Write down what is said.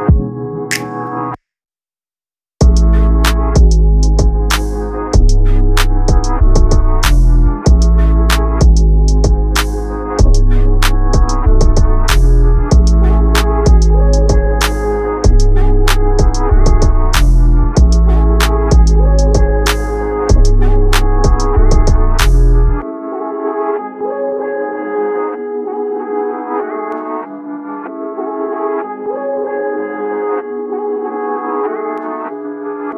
(no speech)